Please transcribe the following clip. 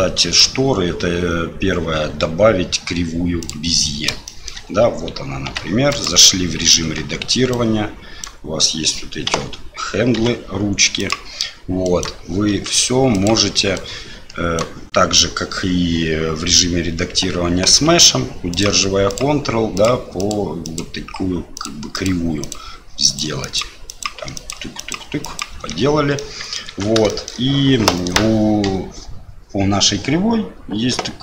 Кстати, шторы, это первое, добавить кривую Безье. Да, вот она, например, зашли в режим редактирования. У вас есть вот эти вот хендлы, ручки. Вот, вы все можете, так же как и в режиме редактирования с мешем, удерживая Ctrl, да, по вот такую как бы кривую сделать. Там, тык-тык-тык, поделали. Вот, и у нашей кривой есть